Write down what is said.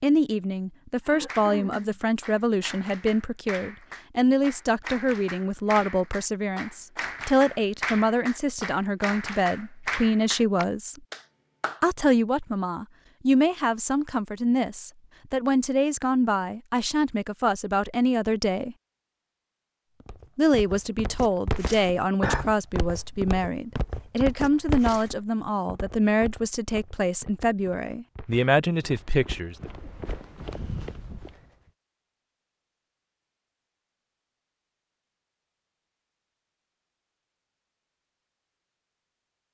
In the evening, the first volume of the French Revolution had been procured, and Lily stuck to her reading with laudable perseverance, till at 8 her mother insisted on her going to bed, queen as she was. "I'll tell you what, mamma, you may have some comfort in this, that when today's gone by, I shan't make a fuss about any other day." Lily was to be told the day on which Crosbie was to be married. It had come to the knowledge of them all that the marriage was to take place in February. The imaginative pictures